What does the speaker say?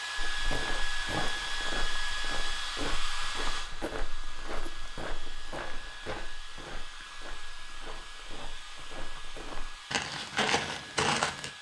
(no speech)